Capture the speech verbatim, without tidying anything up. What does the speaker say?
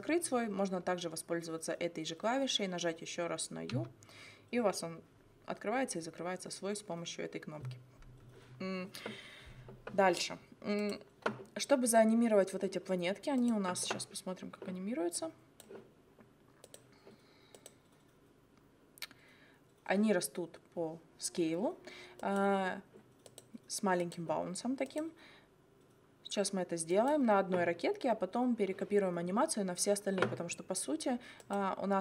Открыть свой можно также воспользоваться этой же клавишей, нажать еще раз на U, и у вас он открывается и закрывается свой с помощью этой кнопки. Дальше. Чтобы заанимировать вот эти планетки, они у нас, сейчас посмотрим, как анимируются. Они растут по скейлу с маленьким баунсом таким. Сейчас мы это сделаем на одной ракетке, а потом перекопируем анимацию на все остальные, потому что, по сути, у нас